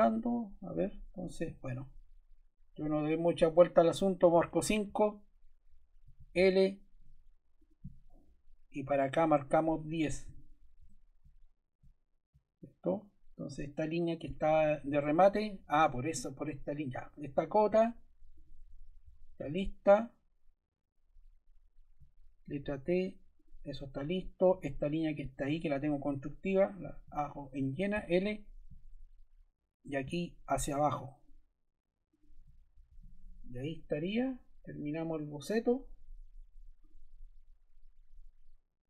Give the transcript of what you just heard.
A ver, entonces, bueno, yo no doy mucha vuelta al asunto, marco 5, L, y para acá marcamos 10. ¿Esto? Entonces esta línea que está de remate, por eso, por esta línea, esta cota, está lista, letra T, eso está listo, esta línea que está ahí, que la tengo constructiva, la hago en llena, L, y aquí hacia abajo. Y ahí estaría, terminamos el boceto.